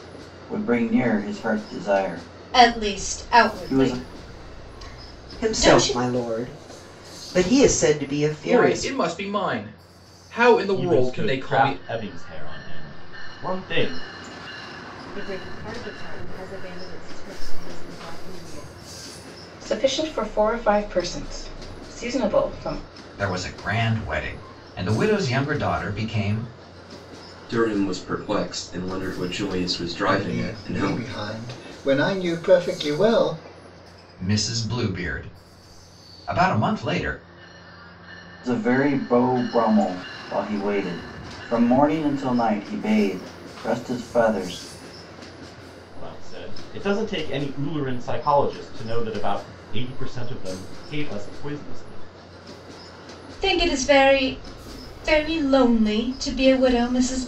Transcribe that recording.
would bring nearer his heart's desire. At least outwardly. Himself, my lord. But he is said to be a furious... It must be mine. How in the world can they call me... Ebbing's hair on him. One thing. The great part of the town has abandoned its tips in sufficient for 4 or 5 persons. Seasonable from... There was a grand wedding, and the widow's younger daughter became... Durham was perplexed and wondered what Julius was driving at and how... behind, when I knew perfectly well... Mrs. Bluebeard. About a month later... It was a very beau brummel while he waited. From morning until night he bathed, dressed his feathers. Well said. It doesn't take any Ulleran psychologist to know that about 80% of them hate us poisonously. I think it is very, very lonely to be a widow, Mrs.